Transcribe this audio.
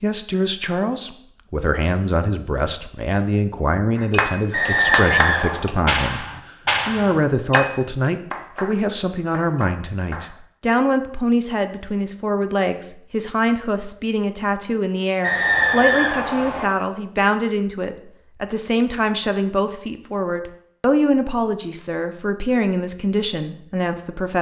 "Yes, dearest Charles?" with her hands on his breast, and the inquiring and attentive expression fixed upon him. "We are rather thoughtful tonight, for we have something on our mind tonight." Down went the pony's head between his forward legs, his hind hoofs beating a tattoo in the air. Lightly touching the saddle, he bounded into it, at the same time shoving both feet forward. "I owe you an apology, sir, for appearing in this condition," announced the Professor.